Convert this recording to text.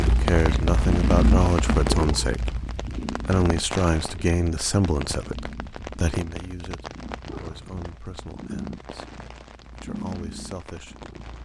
cares nothing about knowledge for its own sake, and only strives to gain the semblance of it, that he may use it for his own personal ends, which are always selfish